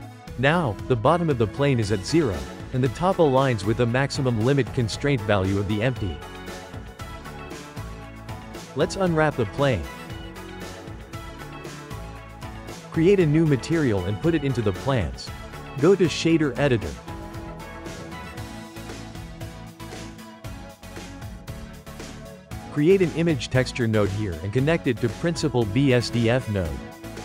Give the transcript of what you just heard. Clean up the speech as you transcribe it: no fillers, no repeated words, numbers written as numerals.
Now, the bottom of the plane is at 0, and the top aligns with the maximum limit constraint value of the empty. Let's unwrap the plane. Create a new material and put it into the plans. Go to Shader Editor. Create an image texture node here and connect it to Principled BSDF node.